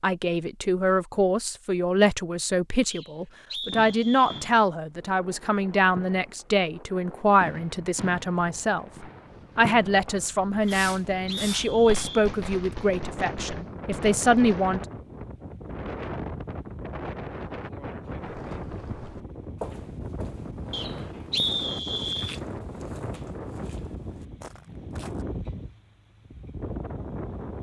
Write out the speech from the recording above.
I gave it to her, of course, for your letter was so pitiable, but I did not tell her that I was coming down the next day to inquire into this matter myself. I had letters from her now and then, and she always spoke of you with great affection. If they suddenly want...